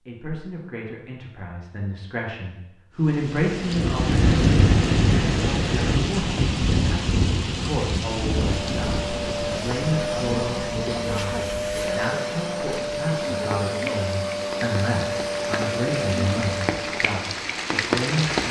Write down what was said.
A person of greater enterprise than discretion, who in embracing the comprehensive